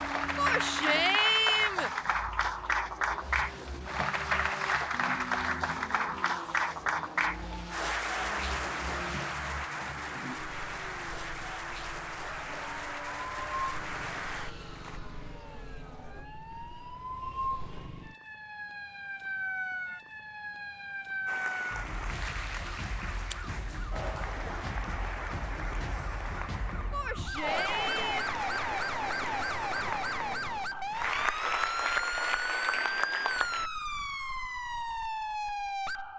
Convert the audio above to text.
For shame! For shame!